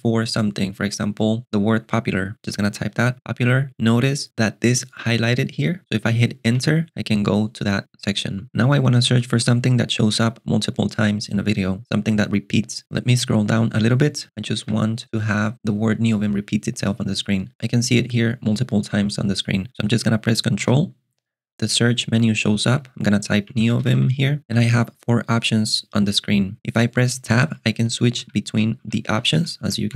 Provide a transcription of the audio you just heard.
for something. For example, the word popular, just gonna type that popular. Notice that this highlighted here. So if I hit enter, I can go to that section. Now I want to search for something that shows up multiple times in a video, something that repeats. Let me scroll down a little bit. I just want to have the word Neovim repeats itself on the screen. I can see it here multiple times on the screen. So I'm just gonna press Control. The search menu shows up. I'm gonna type Neovim here, and I have 4 options on the screen. If I press Tab, I can switch between the options, as you